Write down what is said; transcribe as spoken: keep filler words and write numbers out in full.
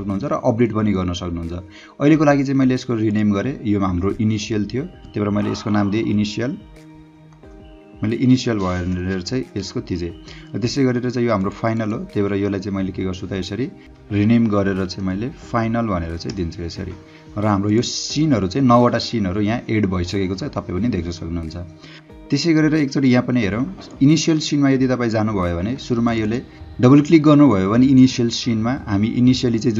सक्नुहुन्छ र अपडेट पनि गर्न सक्नुहुन्छ। अहिलेको लागि चाहिँ मैले यसको रिनेम गरेँ, यो हाम्रो इनिशियल थियो, त्यही भएर मैले यसको नाम दिएँ इनिशियल। मैले इनिशियल भनेर चाहिँ यसको थिचेँ। त्यसै गरेर चाहिँ यो हाम्रो फाइनल हो, त्यही भएर यसलाई चाहिँ मैले के गर्छु त यसरी रिनेम गरेर चाहिँ मैले फाइनल भनेर चाहिँ दिन्छु यसरी। र हाम्रो यो सिनहरू चाहिँ नौवटा सिनहरू यहाँ एड भइसकेको छ, तपाईँ पनि देख्न सक्नुहुन्छ। त्यसै गरेर एकचोटि यहाँ पनि हेरौँ, इनिशियल सिनमा यदि तपाईँ जानुभयो भने सुरुमा यसले डबल क्लिक गर्नुभयो भने इनिशियल सिनमा हामी इनिशियली चाहिँ